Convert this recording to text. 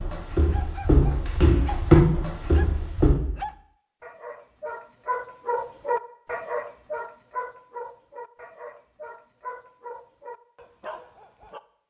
(no speech)